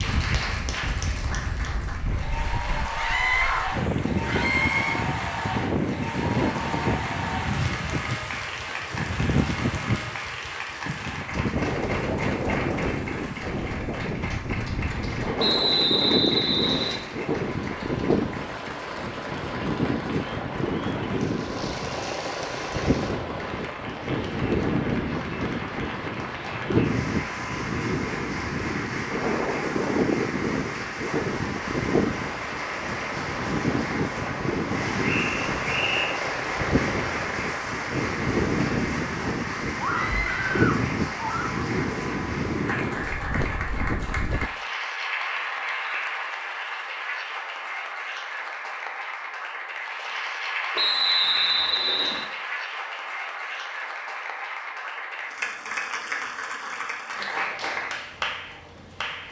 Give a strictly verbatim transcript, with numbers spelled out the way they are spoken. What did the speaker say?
(no speech)